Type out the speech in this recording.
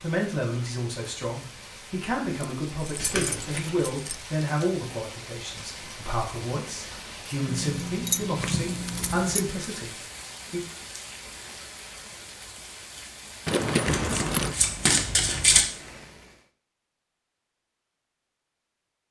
The mental element is also strong. He can become a good public speaker, and he will then have all the qualifications: a powerful voice, human sympathy, democracy, and simplicity.